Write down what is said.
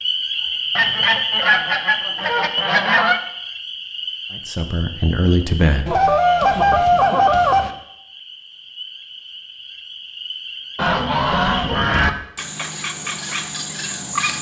Light supper and early to bed.